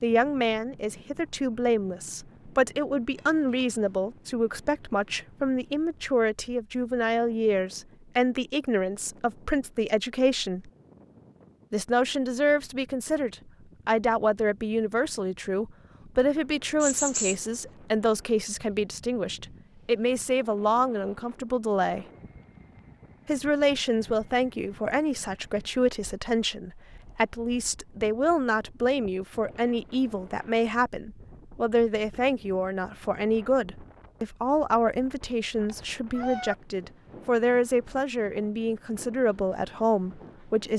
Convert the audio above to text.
The young man is hitherto blameless, but it would be unreasonable to expect much from the immaturity of juvenile years and the ignorance of princely education. This notion deserves to be considered. I doubt whether it be universally true, but if it be true in some cases, and those cases can be distinguished, it may save a long and uncomfortable delay. His relations will thank you for any such gratuitous attention. At least, they will not blame you for any evil that may happen, whether they thank you or not for any good. If all our invitations should be rejected, for there is a pleasure in being considerable at home, which is